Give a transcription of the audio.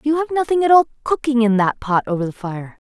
You have nothing at all cooking in that pot over the fire.